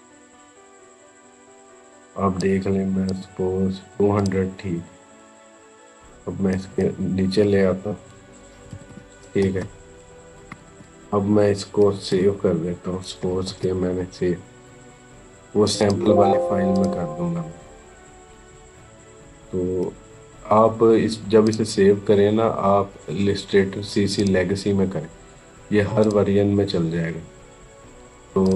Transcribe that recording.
अब देख लें, मैं सपोज 200 थी, अब मैं इसके नीचे ले आता, ठीक है। अब मैं इसको सेव कर देता हूँ, सपोज के मैंने सेव वो सैंपल वाली फाइल में कर दूंगा। तो आप जब इसे सेव करें ना, आप इलस्ट्रेटर CC लेगेसी में करें, ये हर वर्जन में चल जाएगा।